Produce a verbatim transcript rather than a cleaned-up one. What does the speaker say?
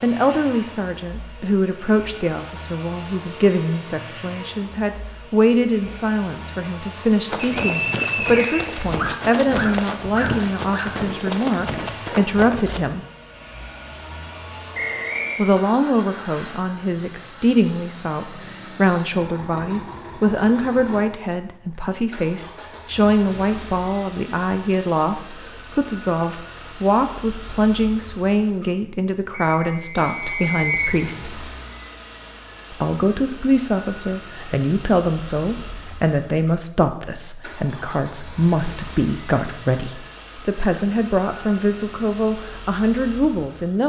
An elderly sergeant who had approached the officer while he was giving these explanations had waited in silence for him to finish speaking, but at this point, evidently not liking the officer's remark, interrupted him. With a long overcoat on his exceedingly stout, round-shouldered body, with uncovered white head and puffy face, showing the white ball of the eye he had lost, Kutuzov walked with plunging, swaying gait into the crowd and stopped behind the priest. "I'll go to the police officer, and you tell them so, and that they must stop this, and the carts must be got ready." The peasant had brought from Vislokovo a hundred rubles in notes.